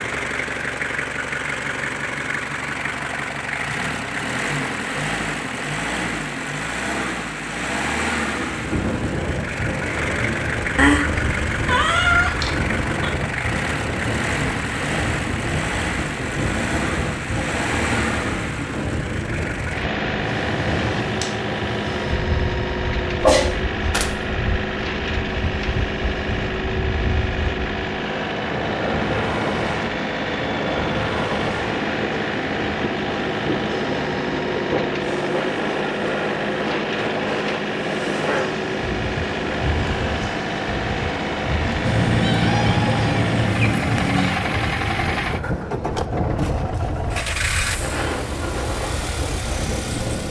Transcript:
(no speech)